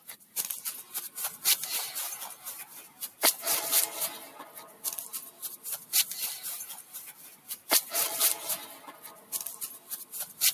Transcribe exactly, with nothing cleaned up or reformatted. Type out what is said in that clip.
(no speech)